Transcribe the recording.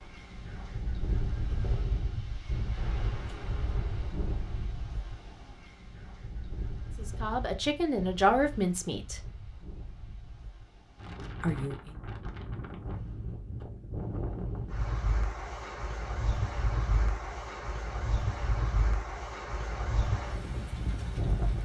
Mrs. Cobb, a chicken and a jar of mincemeat. Are you...